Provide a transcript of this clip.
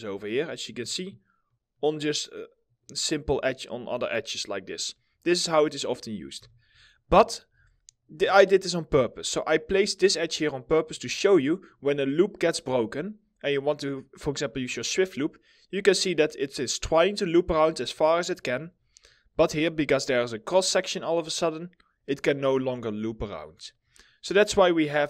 over here, as you can see, on just a simple edge on other edges like this. This is how it is often used. But I did this on purpose. So I placed this edge here on purpose to show you when a loop gets broken and you want to, for example, use your Swift loop, you can see that it is trying to loop around as far as it can. But here, because there's a cross section all of a sudden, it can no longer loop around. So that's why we have